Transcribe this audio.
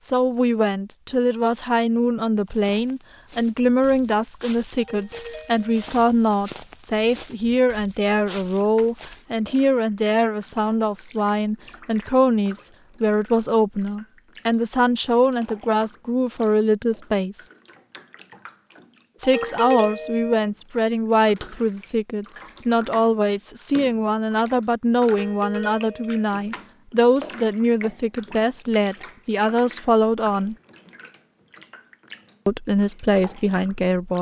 So we went, till it was high noon on the plain, and glimmering dusk in the thicket, and we saw naught, save here and there a roe, and here and there a sound of swine, and conies, where it was opener. And the sun shone and the grass grew for a little space. 6 hours we went spreading wide through the thicket, not always seeing one another but knowing one another to be nigh. Those that knew the thicket best led, the others followed on. In his place behind Gailbord.